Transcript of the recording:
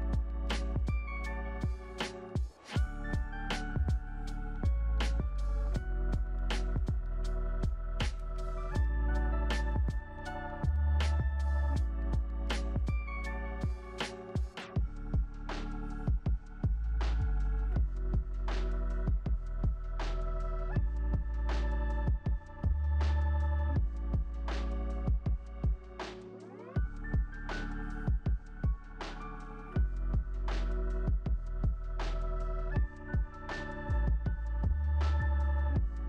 (no speech)